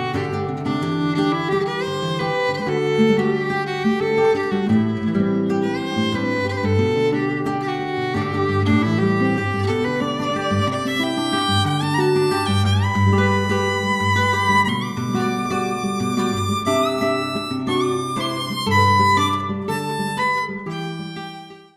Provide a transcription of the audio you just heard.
(no speech)